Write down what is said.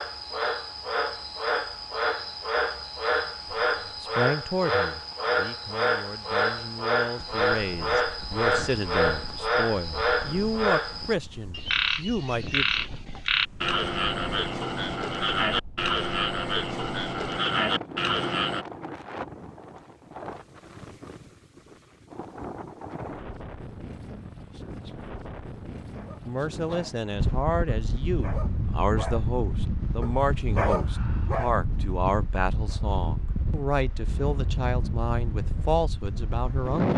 Sprang toward him. Recall your dungeon walls raised, your citadel spoiled. You are Christian. You might be... merciless and as hard as you. Ours the host, the marching host. Hark to our battle song. Right to fill the child's mind with falsehoods about her uncle.